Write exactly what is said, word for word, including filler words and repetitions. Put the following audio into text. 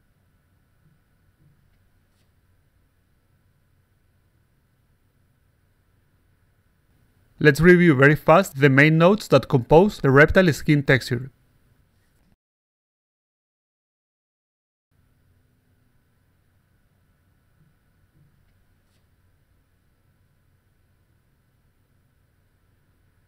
Let's review very fast the main notes that compose the reptile skin texture.